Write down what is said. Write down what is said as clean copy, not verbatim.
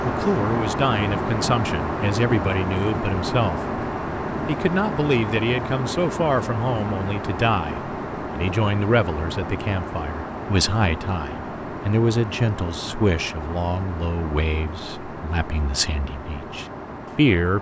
McClure was dying of consumption, as everybody knew but himself. He could not believe that he had come so far from home only to die, and he joined the revelers at the campfire. It was high tide, and there was a gentle swish of long, low waves lapping the sandy beach. Fear